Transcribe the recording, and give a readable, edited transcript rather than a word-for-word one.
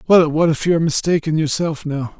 Well, what if you're mistaken yourself now?